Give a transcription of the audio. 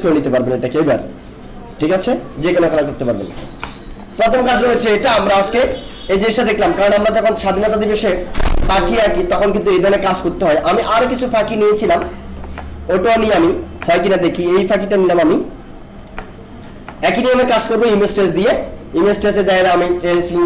করে নিতে পারবেন এটাকে এবার ঠিক আছে যে কোনো কালার করতে পারবেন প্রথম কাজ রয়েছে এটা আমরা আজকে এই জিনিসটা দেখলাম কারণ আমরা যখন স্বাধীনতা দিবসে পাখি আঁকি তখন কিন্তু এই ধরনের কাজ করতে হয় আমি আরো কিছু পাখি নিয়েছিলাম ওটাও নিয়ে আমি হয় কিনা দেখি এই পাখিটা নিলাম আমি একই নিয়মে কাজ করব ইমেজ ট্রেস দিয়ে ইমেজ ট্রেসে যাই আমি ট্রেসিং